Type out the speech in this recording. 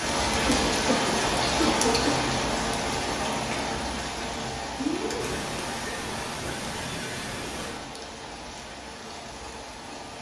(no speech)